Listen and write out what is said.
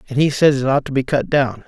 and he says it ought to be cut down.